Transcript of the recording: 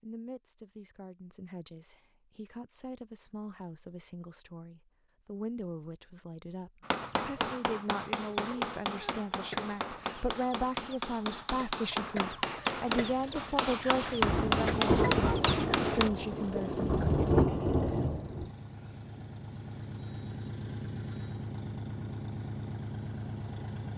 In the midst of these gardens and hedges he caught sight of a small house of a single story, the window of which was lighted up. Bethany did not in the least understand what she meant, but ran back to the farm as fast as she could, and began to fumble joyfully at the front door. The stranger's embarrassment increased as